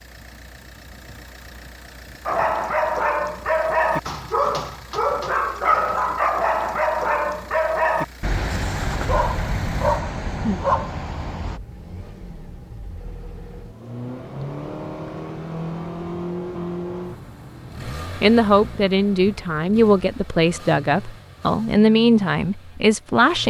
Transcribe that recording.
In the hope that in due time you will get the place dug up. In the meantime, is flashing